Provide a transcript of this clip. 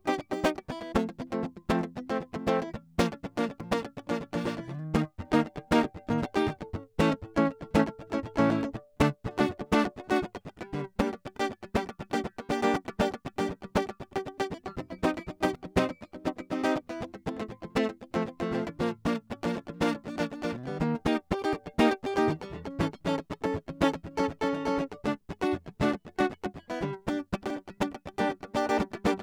(no speech)